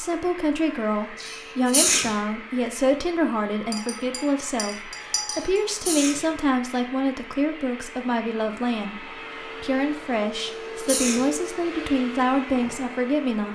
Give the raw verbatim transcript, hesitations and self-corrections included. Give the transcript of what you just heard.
Simple country girl, young and strong, yet so tender-hearted and forgetful of self, appears to me sometimes like one of the clear brooks of my beloved land, pure and fresh, slipping noiselessly between flowered banks of forget-me-not.